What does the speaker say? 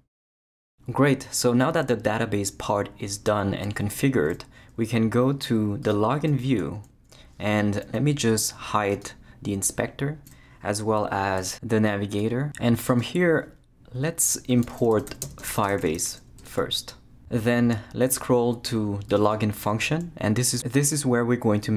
Great, so now that the database part is done and configured, we can go to the login view, and let me just hide the inspector as well as the navigator. And from here, let's import Firebase first. Then let's scroll to the login function, and this is where we're going to